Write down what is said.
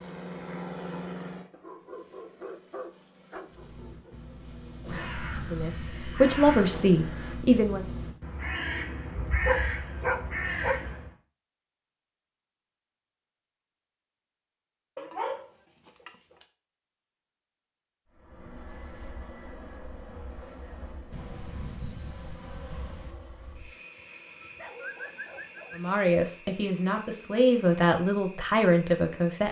Happiness, which lovers see, even when Marius, if he is not the slave of that little tyrant of a Cosette.